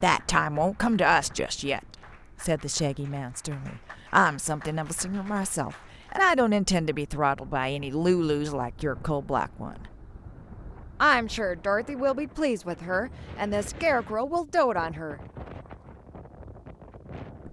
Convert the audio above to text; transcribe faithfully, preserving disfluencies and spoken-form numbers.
That time won't come to us just yet, said the Shaggy Man sternly. I'm something of a singer myself, and I don't intend to be throttled by any Lulus like your coal-black one. I'm sure Dorothy will be pleased with her, and the Scarecrow will dote on her.